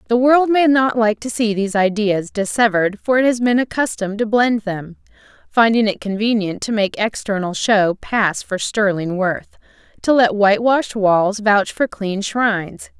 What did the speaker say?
The world may not like to see these ideas dissevered, for it has been accustomed to blend them, finding it convenient to make external show pass for sterling worth, to let whitewashed walls vouch for clean shrines,